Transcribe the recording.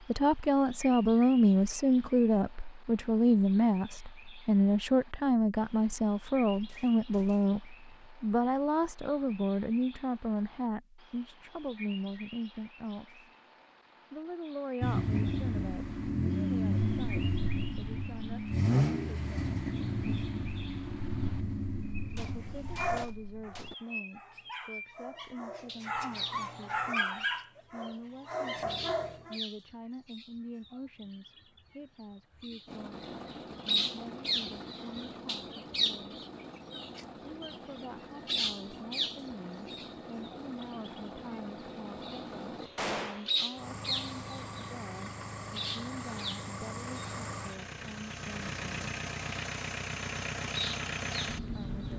The top gallant sail below me was soon clewed up, which relieved the mast, and in a short time I got my sail furled, and went below. But I lost overboard a new tarpaulin hat, which troubled me more than anything else. The little Loriotte was astern of us, and nearly out of sight, but we saw nothing but the Pacific well deserves its name, for except in the southern part, as we've seen, and in the western part, near the China and Indian Oceans, it has few calms, and is never either extremely hot or cold. We worked for about half an hour's night and wind, and in an hour from the time the squall struck us, having all our flying pipes spread, we came down a devilly hot day upon the stern side.